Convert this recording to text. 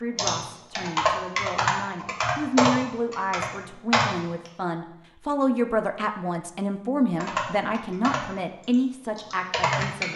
Fred Ross turned to the girl of 9, whose merry blue eyes were twinkling with fun. "Follow your brother at once and inform him that I cannot permit any such act of insolence.